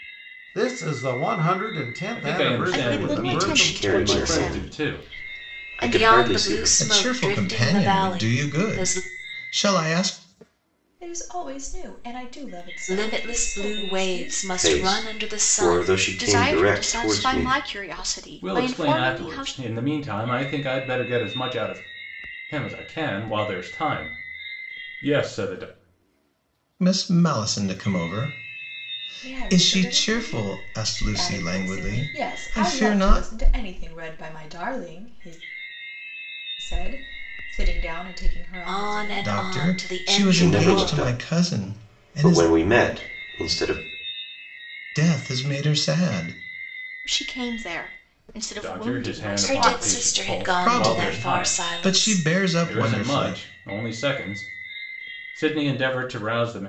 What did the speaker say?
This is the 110th anniversary of the birth of my friend too. I could hardly see her. A cheerful companion would do you good. Shall I ask? It is always new, and I do love it. Limitless blue waves must run under the sun. Or though she came direct to satisfy my curiosity. We'll explain afterwards. In the meantime, I think I'd better get as much out of him as I can while there's time. Yes, said the doctor. Miss Malison to come over. Is she cheerful? Asked Lucy languidly. Yes, I fear not. Listen to anything read by my darling, he said, sitting down and taking her on and Doctor, on to the end. She was engaged to my cousin. But when we met, instead of death has made her sad. She came there instead of wounding her. Her dead sister had gone to that far silence. But she bears up wonderfully. Only seconds. Sidney endeavored to rouse them.